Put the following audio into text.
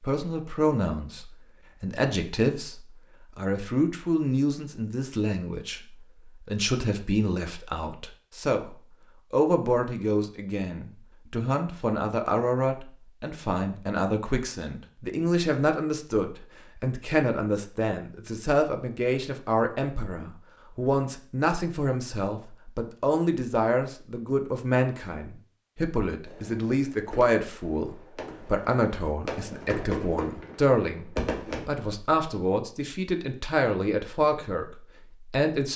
Personal pronouns and adjectives are a fruitful nuisance in this language and should have been left out. So, overboard he goes again, to hunt for another Ararat and find another quicksand. The English have not understood and cannot understand the self-abnegation of our emperor, who wants nothing for himself but only desires the good of mankind. Hippolyte is at least a quiet fool, but Anatole is an active one. Stirling, but was afterwards defeated entirely at Falkirk, and in